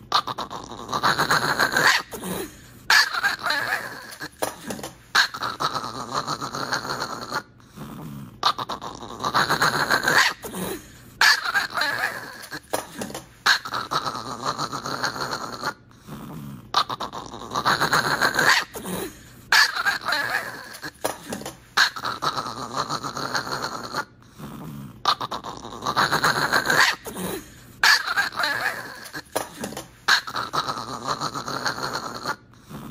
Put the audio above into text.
(no speech)